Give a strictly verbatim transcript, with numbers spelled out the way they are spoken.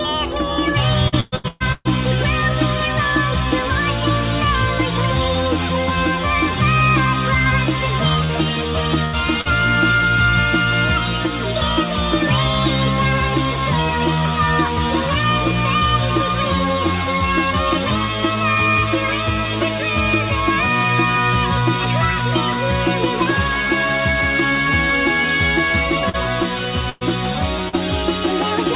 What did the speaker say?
(no speech)